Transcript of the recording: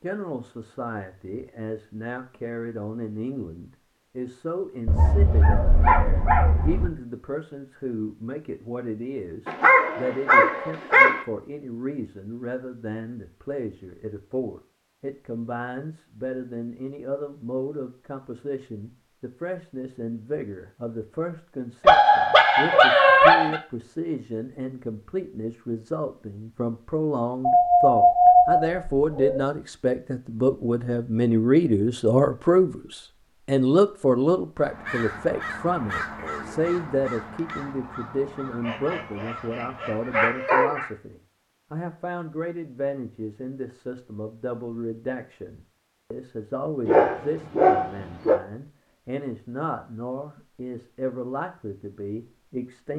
General society, as now carried on in England, is so insipid, even to the persons who make it what it is, that it is kept up for any reason rather than the pleasure it affords. It combines, better than any other mode of composition, the freshness and vigor of the first conception, with the superior precision and completeness resulting from prolonged thought. I therefore did not expect that the book would have many readers or approvers, and looked for little practical effect from it, save that of keeping the tradition unbroken of what I thought a better philosophy. I have found great advantages in this system of double redaction. This has always existed in mankind, and is not, nor is ever likely to be, extinct.